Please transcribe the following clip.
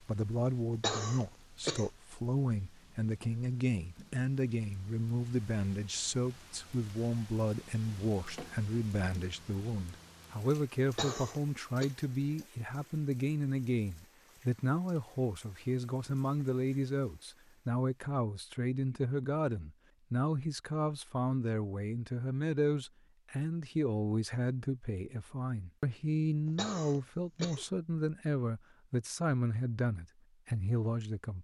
But the blood would not stop flowing, and the king again and again removed the bandage soaked with warm blood and washed and rebandaged the wound. However careful Pahom tried to be, it happened again and again that now a horse of his got among the lady's oats, now a cow strayed into her garden, now his calves found their way into her meadows, and he always had to pay a fine. He now felt more certain than ever that Simon had done it, and he lodged a